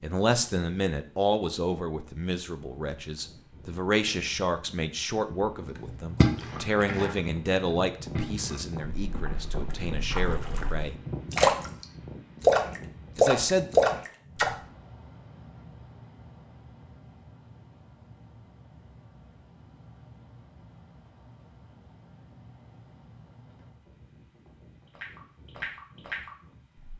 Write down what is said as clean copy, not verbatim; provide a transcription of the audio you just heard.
In less than a minute all was over with the miserable wretches. The voracious sharks made short work of it with them, tearing living and dead alike to pieces in their eagerness to obtain a share of the prey. As I said,